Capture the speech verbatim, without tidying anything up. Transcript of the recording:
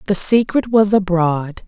The secret was abroad.